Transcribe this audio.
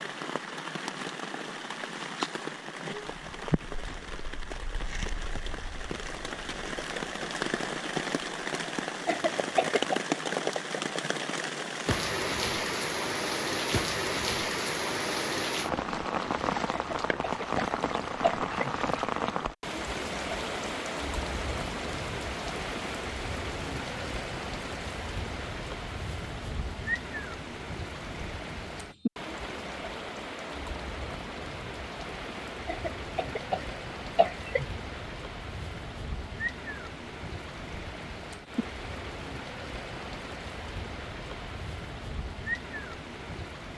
(no speech)